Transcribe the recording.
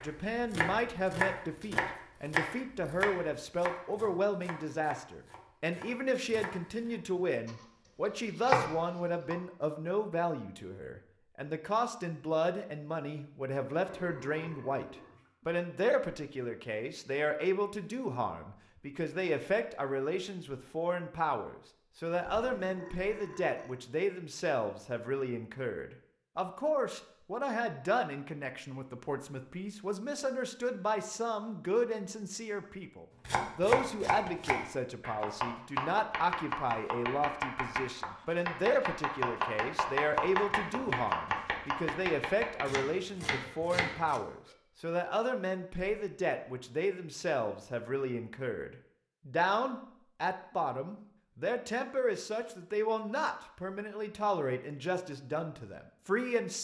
Japan might have met defeat, and defeat to her would have spelt overwhelming disaster. And even if she had continued to win, what she thus won would have been of no value to her, and the cost in blood and money would have left her drained white. But in their particular case, they are able to do harm, because they affect our relations with foreign powers, so that other men pay the debt which they themselves have really incurred. Of course, what I had done in connection with the Portsmouth Peace was misunderstood by some good and sincere people. Those who advocate such a policy do not occupy a lofty position, but in their particular case, they are able to do harm, because they affect our relations with foreign powers, so that other men pay the debt which they themselves have really incurred. Down at bottom, their temper is such that they will not permanently tolerate injustice done to them. Free and